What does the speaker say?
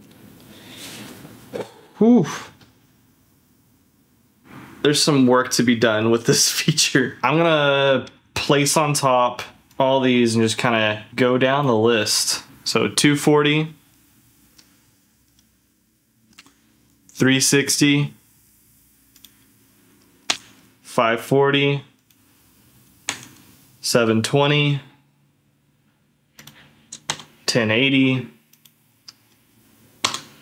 Whew. There's some work to be done with this feature. I'm gonna place on top all these and just kind of go down the list. So 240, 360, 540, 720, 1080,